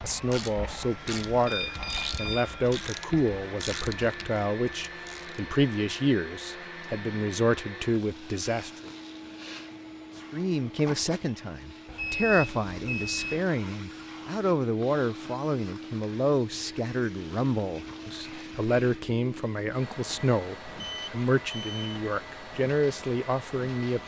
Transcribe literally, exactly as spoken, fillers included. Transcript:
A snowball soaked in water and left out to cool was a projectile which, in previous years, had been resorted to with disaster. The scream came a second time, terrified and despairing, and out over the water following it came a low, scattered rumble. A letter came from my Uncle Snow, a merchant in New York, generously offering me a